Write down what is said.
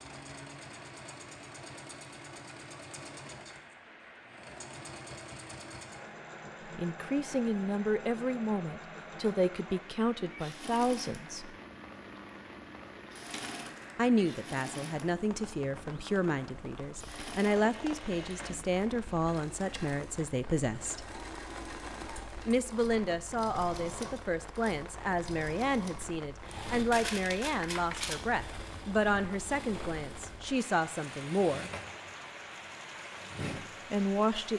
increasing in number every moment till they could be counted by thousands. I knew that Basil had nothing to fear from pure-minded readers, and I left these pages to stand or fall on such merits as they possessed. Miss Belinda saw all this at the first glance, as Marianne had seen it, and like Marianne lost her breath. But on her second glance, she saw something more, and washed it